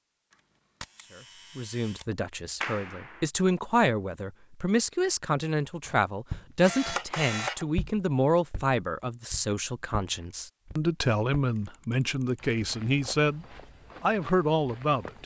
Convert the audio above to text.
resumed the Duchess hurriedly, "is to inquire whether promiscuous continental travel doesn't tend to weaken the moral fiber of the social conscience." To tell him and mention the case, and he said, "I have heard all about it.